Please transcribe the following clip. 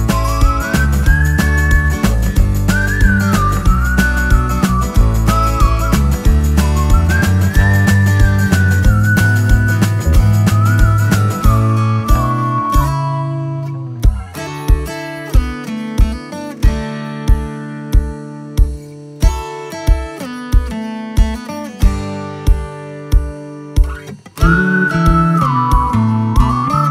(no speech)